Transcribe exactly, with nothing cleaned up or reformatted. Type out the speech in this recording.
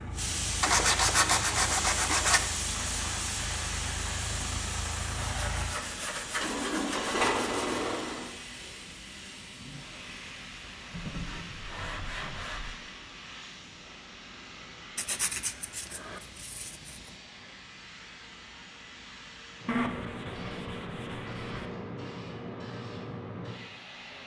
(no speech)